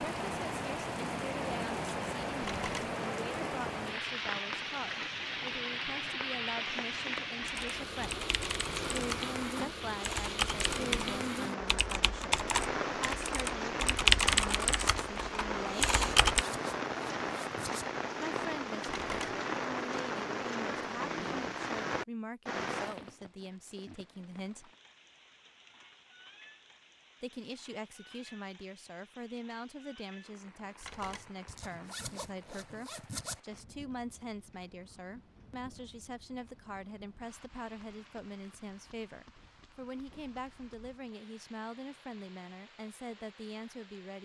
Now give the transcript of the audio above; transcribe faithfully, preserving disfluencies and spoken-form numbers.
Breakfast was scarcely cleared away on the succeeding morning when the waiter brought in Mister Gowler's card, with a request to be allowed permission to introduce a friend. The flag Abby said to his on Mama's father's shoulder, asked her if anything could be done more since she away. My friend, Mister Gowler, my lady will be most happy to make sure. Remarkably so, said the M C, taking the hint. They can issue execution, my dear sir, for the amount of the damages and tax costs next term, replied Perker. Just two months hence, my dear sir. Master's reception of the card had impressed the powder-headed footman in Sam's favor, for when he came back from delivering it he smiled in a friendly manner and said that the answer would be ready